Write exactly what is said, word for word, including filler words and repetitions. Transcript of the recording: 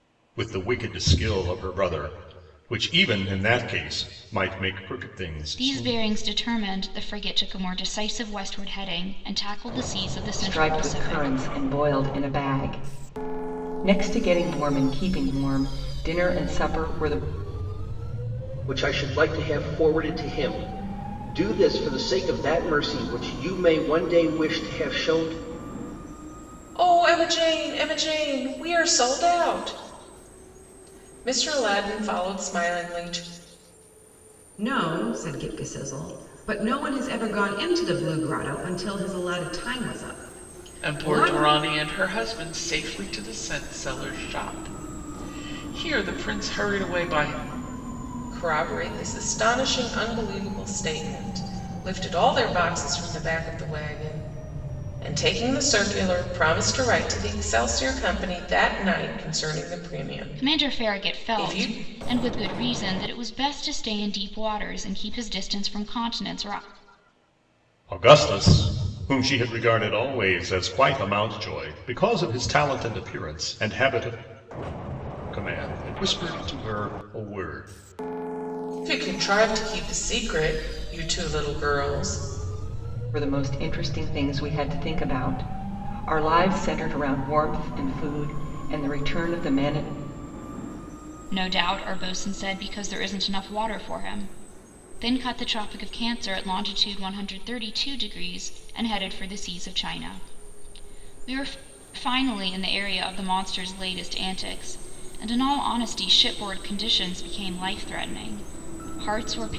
with the wicked skill of her brother, which even in that case might make crooked things. These bearings determined, the frigate took a more decisive westward heading and tackled the seas of the Central Pacific. Striped with currants and boiled in a bag. Next to getting warm and keeping warm, dinner and supper were the... which I should like to have forwarded to him. Do this for the sake of that mercy which you may one day wish to have shown. Oh, Emma Jane, Emma Jane, we are sold out. Mister Aladdin followed smilingly to... No, said Ghip Ghisizzle, but no one has ever gone into the Blue Grotto until his allotted time was up. And poor Dorani and her husband safely to the scent seller's shop. Here the prince hurried away by... corroborate this astonishing, unbelievable statement, lifted all their boxes from the back of the wagon, and taking the circular, promised to write to the Excelsior Company that night concerning the premium. Commander Farragut felt, you... and with good reason, that it was best to stay in deep waters and keep his distance from continents or... Augustus, whom she had regarded always as quite a Mountjoy, because of his talent and appearance and habit of command, had whispered to her a word. If you contrive to keep a secret, you two little girls... were the most interesting things we had to think about. Our lives centered around warmth and food and the return of the man at... No doubt, our bosun said, because there isn't enough water for him. Then cut the Tropic of Cancer at longitude one hundred thirty-two degrees and headed for the seas of China. We were finally in the area of the monster's latest antics, and in all honesty, shipboard conditions became life-threatening. Hearts were